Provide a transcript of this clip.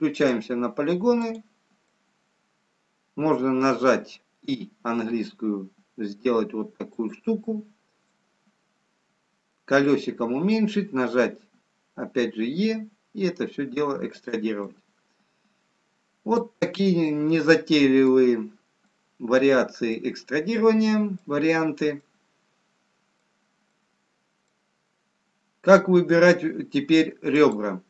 Включаемся на полигоны. Можно нажать и английскую сделать вот такую штуку. Колесиком уменьшить, нажать опять же Е. И это все дело экстрадировать. Вот такие незатейливые вариации экстрадирования, варианты. Как выбирать теперь ребра?